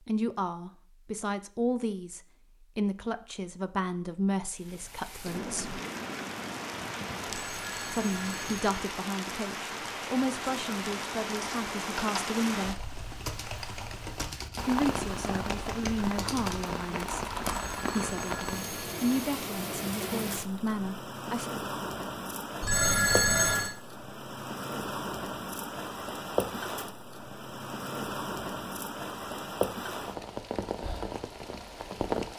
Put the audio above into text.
And you are, besides all these, in the clutches of a band of merciless cutthroats. Suddenly, he darted behind the coach, almost brushing against Dudley's hat as he passed the window. "Convince yourselves that we mean no harm, Your Highness," he said eagerly, a new deference in his voice and manner.